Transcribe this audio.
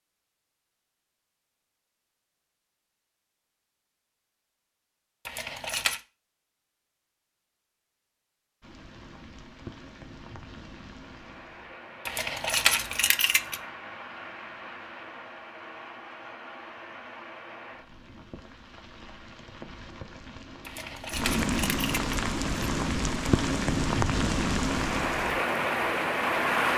(no speech)